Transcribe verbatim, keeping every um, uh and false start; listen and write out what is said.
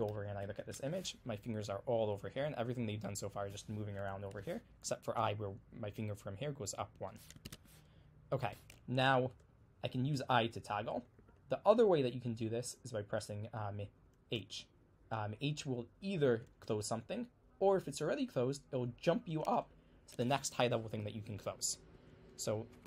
over here and I look at this image, my fingers are all over here, and everything they've done so far is just moving around over here, except for I, where my finger from here goes up one. Okay, now I can use I to toggle. The other way that you can do this is by pressing um, H. Um, H will either close something, or if it's already closed, it will jump you up to the next high level thing that you can close. So